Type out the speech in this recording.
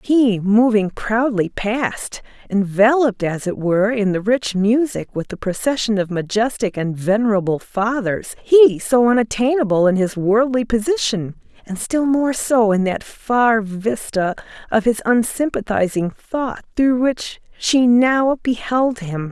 he moving proudly past, enveloped, as it were, in the rich music with the procession of majestic and venerable fathers, he so unattainable in his worldly position, and still more so in that far vista of his unsympathizing thought through which she now beheld him.